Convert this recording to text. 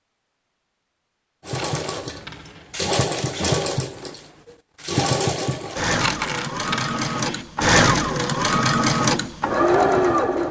(no speech)